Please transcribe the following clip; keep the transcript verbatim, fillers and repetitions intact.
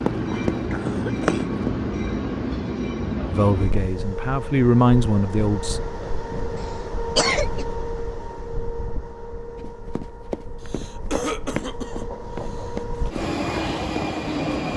Vulgar gaze, and powerfully reminds one of the old s